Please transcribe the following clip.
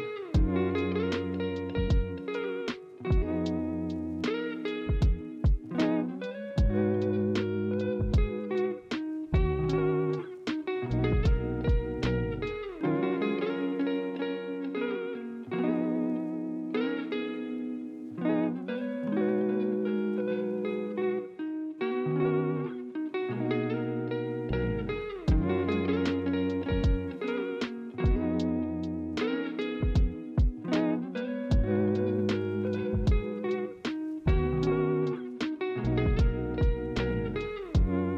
(no speech)